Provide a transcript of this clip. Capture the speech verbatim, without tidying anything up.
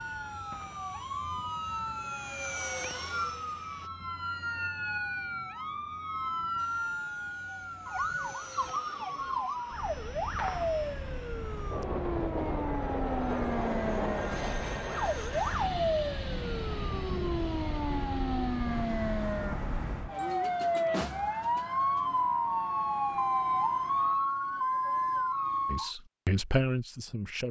His parents did some show